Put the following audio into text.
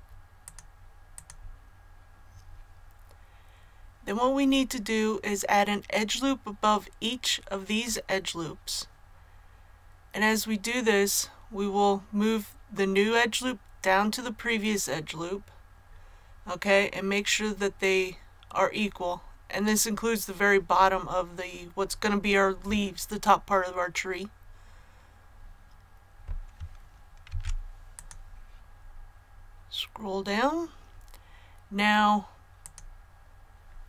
Then what we need to do is add an edge loop above each of these edge loops. And as we do this, we will move the new edge loop down to the previous edge loop, okay, and make sure that they are equal. And this includes the very bottom of the what's going to be our leaves, the top part of our tree. Scroll down. Now